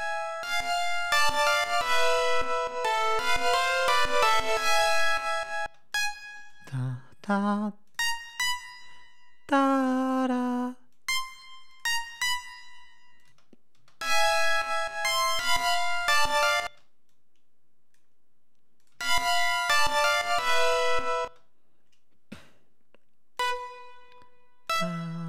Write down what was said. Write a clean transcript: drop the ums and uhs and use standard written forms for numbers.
Ta ta da.